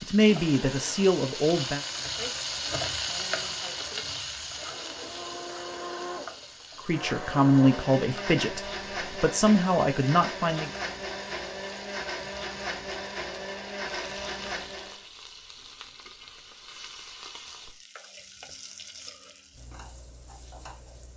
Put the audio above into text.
It may be that a seal of old creature commonly called a fidget, but somehow I could not find the...